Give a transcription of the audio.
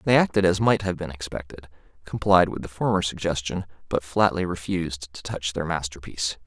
They acted as might have been expected, complied with the former suggestion, but flatly refused to touch their masterpiece.